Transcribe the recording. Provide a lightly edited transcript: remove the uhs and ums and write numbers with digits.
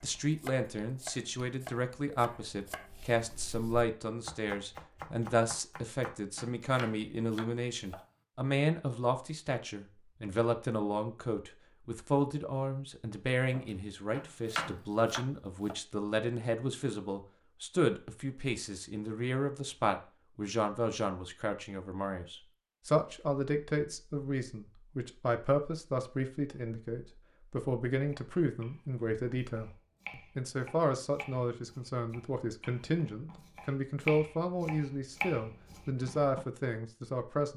The street lantern, situated directly opposite, cast some light on the stairs, and thus effected some economy in illumination. A man of lofty stature, enveloped in a long coat, with folded arms, and bearing in his right fist a bludgeon of which the leaden head was visible, stood a few paces in the rear of the spot where Jean Valjean was crouching over Marius. Such are the dictates of reason, which I purpose thus briefly to indicate, before beginning to prove them in greater detail. In so far as such knowledge is concerned with what is contingent, can be controlled far more easily still than desire for things that are present.